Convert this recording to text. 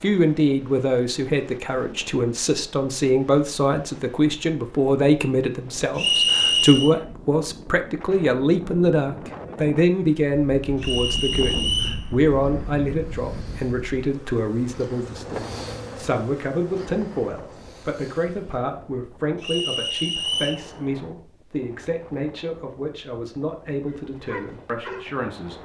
Few indeed were those who had the courage to insist on seeing both sides of the question before they committed themselves to what was practically a leap in the dark. They then began making towards the curtain, whereon I let it drop and retreated to a reasonable distance. Some were covered with tinfoil, but the greater part were frankly of a cheap base metal, the exact nature of which I was not able to determine. Fresh assurances